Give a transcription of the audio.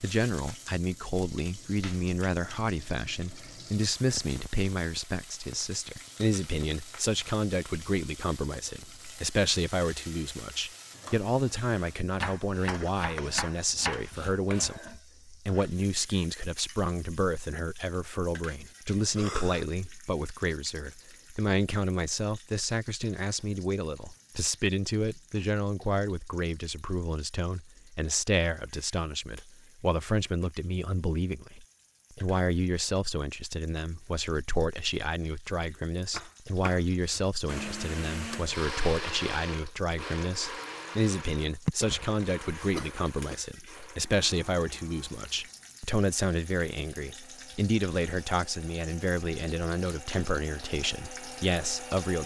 The general eyed me coldly, greeted me in rather haughty fashion, and dismissed me to pay my respects to his sister. In his opinion, such conduct would greatly compromise him, especially if I were to lose much. Yet all the time I could not help wondering why it was so necessary for her to win something, and what new schemes could have sprung to birth in her ever-fertile brain. After listening politely, but with great reserve, to my encounter myself, this sacristan asked me to wait a little. To spit into it? The general inquired with grave disapproval in his tone, and a stare of astonishment, while the Frenchman looked at me unbelievingly. And why are you yourself so interested in them? Was her retort as she eyed me with dry grimness. In his opinion, such conduct would greatly compromise him, especially if I were to lose much. The tone had sounded very angry. Indeed, of late her talks with me had invariably ended on a note of temper and irritation. Yes, of real